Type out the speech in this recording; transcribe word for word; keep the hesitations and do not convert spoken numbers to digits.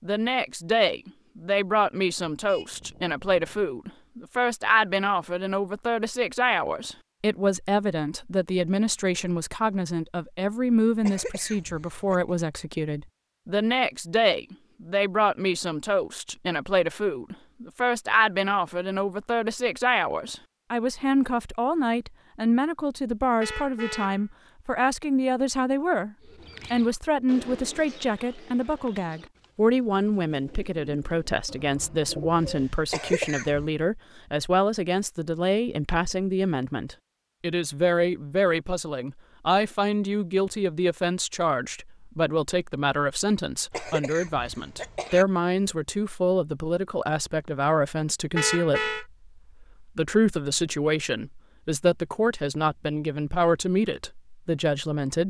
The next day, they brought me some toast and a plate of food, the first I'd been offered in over thirty-six hours. It was evident that the administration was cognizant of every move in this procedure before it was executed. The next day, they brought me some toast and a plate of food, the first I'd been offered in over thirty-six hours. I was handcuffed all night and manacled to the bars part of the time for asking the others how they were, and was threatened with a straitjacket and a buckle gag. Forty-one women picketed in protest against this wanton persecution of their leader, as well as against the delay in passing the amendment. It is very, very puzzling. I find you guilty of the offense charged, but will take the matter of sentence under advisement. Their minds were too full of the political aspect of our offense to conceal it. The truth of the situation is that the court has not been given power to meet it, the judge lamented.